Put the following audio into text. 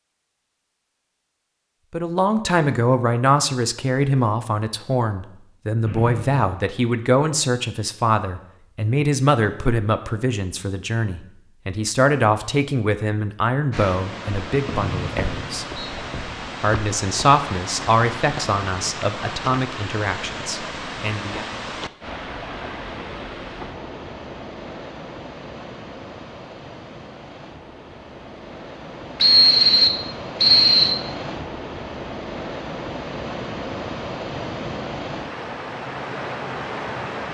But a long time ago, a rhinoceros carried him off on its horn. Then the boy vowed that he would go in search of his father, and made his mother put him up provisions for the journey. And he started off taking with him an iron bow and a big bundle of arrows. Hardness and softness are effects on us of atomic interactions, and